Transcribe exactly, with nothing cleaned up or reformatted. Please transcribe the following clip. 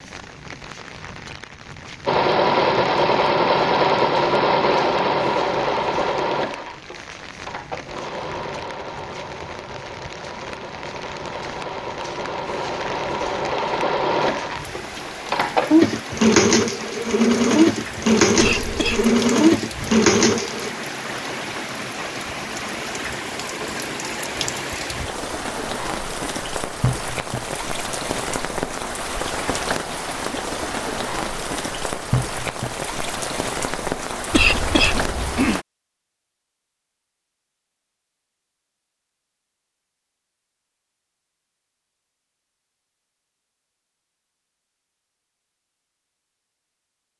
(no speech)